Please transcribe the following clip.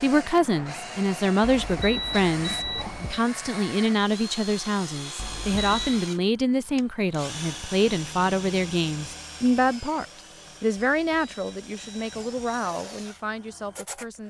They were cousins, and as their mothers were great friends, and constantly in and out of each other's houses, they had often been laid in the same cradle and had played and fought over their games. In bad part. It is very natural that you should make a little row when you find yourself with persons